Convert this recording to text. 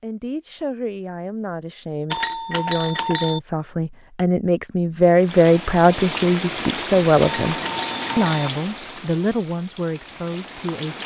"Indeed, Cherie, I am not ashamed," rejoined Suzanne softly, "and it makes me very, very proud to hear you speak so well of him." Undeniable, the little ones were exposed to a